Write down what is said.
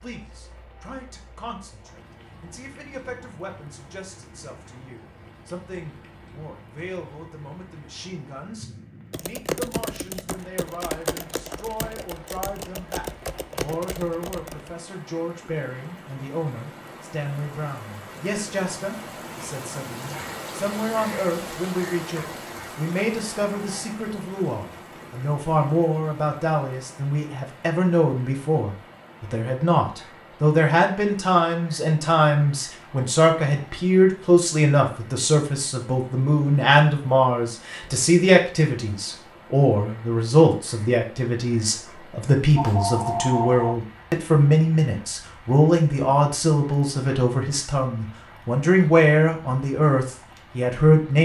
Please, try to concentrate and see if any effective weapon suggests itself to you. Something more available at the moment than machine guns. Meet the Martians when they arrive and destroy or drive them back. Or her were Professor George Berry and the owner, Stanley Brown. Yes, Jasper, he said suddenly. Somewhere on Earth, when we reach it, we may discover the secret of Luar, and know far more about Dalius than we have ever known before. But there had not, though there had been times and times when Sarka had peered closely enough at the surface of both the moon and of Mars to see the activities, or the results of the activities, of the peoples of the two worlds. For many minutes, rolling the odd syllables of it over his tongue, wondering where, on the earth, he had heard names